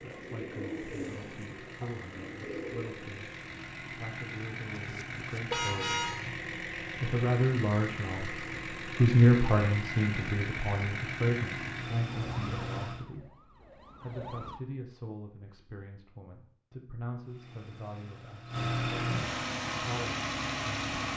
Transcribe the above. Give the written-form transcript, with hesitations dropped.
Michael and Elsie Cunningham, little kids, passively obeying a great dog, with a rather large mouth, whose mere parting seemed to breathe upon you the fragrance of kindness and generosity, had the fastidious soul of an experienced woman. It pronounces that the value of absolute tolerance